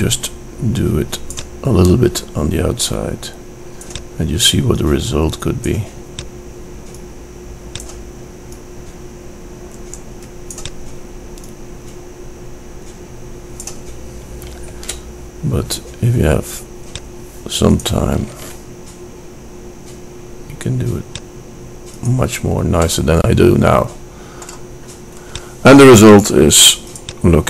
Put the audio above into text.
just do it a little bit on the outside, and you see what the result could be. But if you have some time, you can do it much more nicer than I do now, and the result is looking